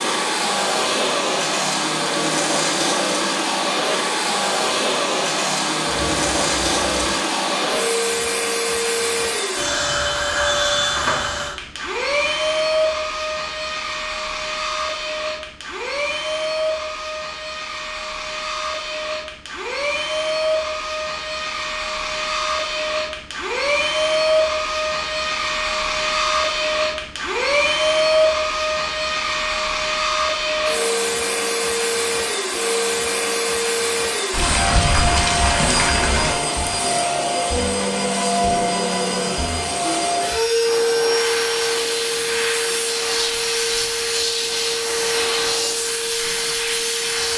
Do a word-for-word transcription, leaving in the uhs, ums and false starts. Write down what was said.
(no speech)